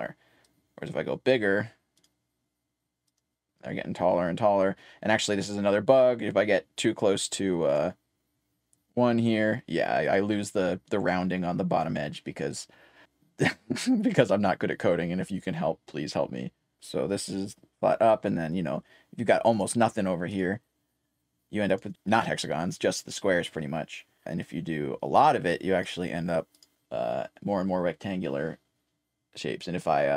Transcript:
Whereas if I go bigger, they're getting taller and taller. And actually, this is another bug. If I get too close to 1 here, yeah, I lose the rounding on the bottom edge because because I'm not good at coding. And if you can help, please help me. So this is flat up, and then, you know, if you've got almost nothing over here, you end up with not hexagons, just the squares pretty much. And if you do a lot of it, you actually end up more and more rectangular shapes. And if I